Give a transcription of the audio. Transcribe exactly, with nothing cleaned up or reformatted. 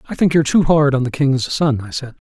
I think you're too hard on the king's son, I said.